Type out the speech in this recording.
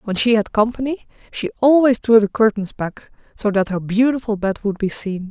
When she had company, she always drew the curtains back so that her beautiful bed would be seen.